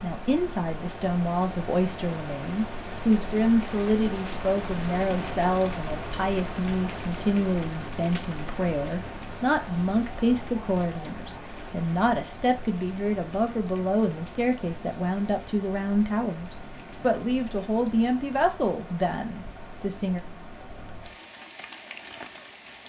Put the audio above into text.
Now inside the stone walls of Oyster Le-Main, whose grim solidity spoke of narrow cells and of pious knees continually bent in prayer, not a monk paced the corridors, and not a step could be heard above or below in the staircase that wound up through the round towers. But leave to hold the empty vessel, then, the singer